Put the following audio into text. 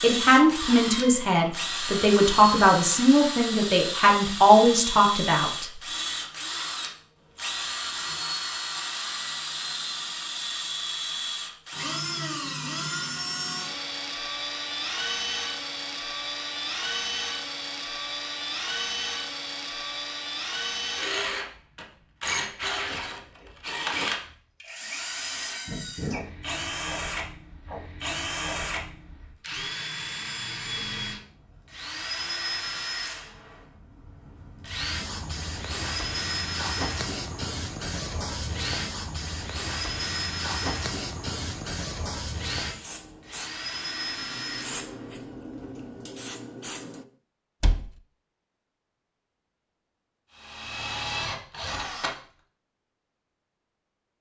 It hadn't come into his head that they would talk about a single thing that they hadn't always talked about.